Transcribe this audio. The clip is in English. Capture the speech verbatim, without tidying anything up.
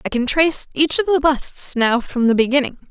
I can trace each of the busts now from the beginning.